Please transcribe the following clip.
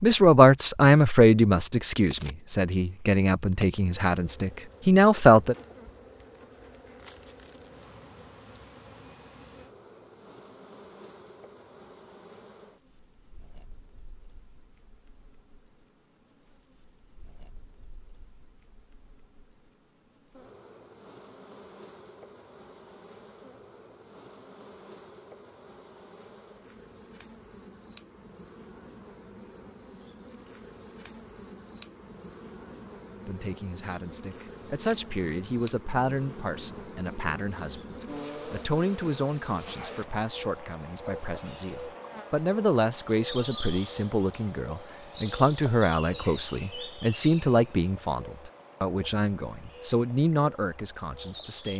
"Miss Robarts, I am afraid you must excuse me," said he, getting up and taking his hat and stick. He now felt that taking his hat and stick. At such period he was a patterned parson and a patterned husband, atoning to his own conscience for past shortcomings by present zeal. But nevertheless Grace was a pretty, simple-looking girl, and clung to her ally closely, and seemed to like being fondled, about which I am going, so it need not irk his conscience to stay